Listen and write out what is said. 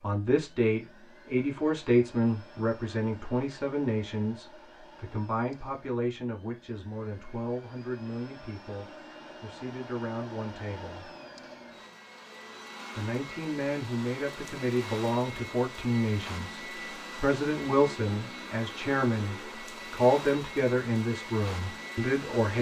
On this date, 84 statesmen representing 27 nations, the combined population of which is more than 1,200 million people, were seated around one table. The 19 men who made up the committee belonged to 14 nations. President Wilson, as chairman, called them together in this room, or